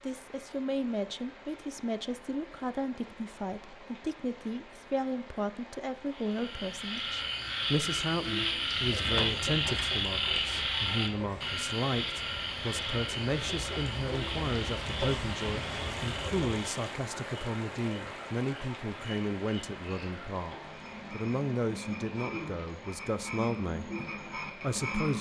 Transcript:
This is your main mansion with His Majesty look rather undignified, and dignity is very important to every royal personage. Mrs. Houghton, who was very attentive to the Marquis, and whom the Marquis liked, was pertinacious in her inquiries after Popenjoy and cruelly sarcastic upon the Dean. Many people came and went at Rudham Park, but among those who did not go was Gus Mildmay. I suppose